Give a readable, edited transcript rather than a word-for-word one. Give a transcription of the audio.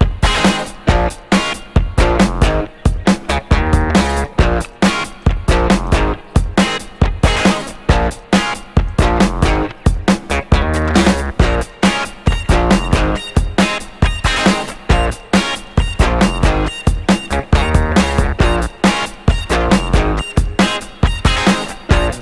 (no speech)